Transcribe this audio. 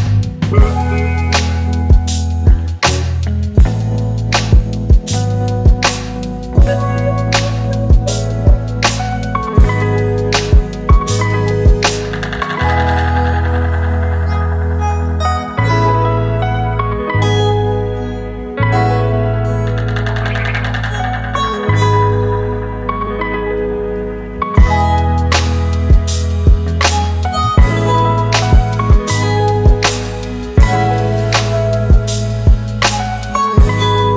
(no speech)